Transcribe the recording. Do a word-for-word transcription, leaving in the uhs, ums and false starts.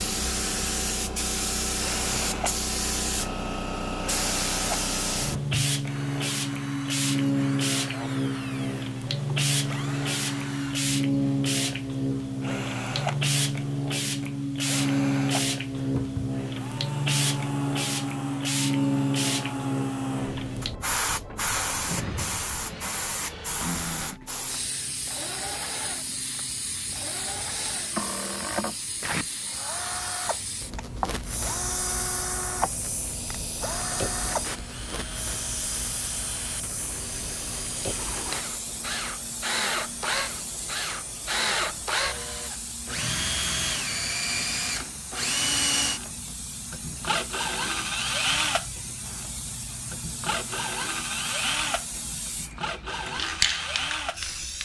(no speech)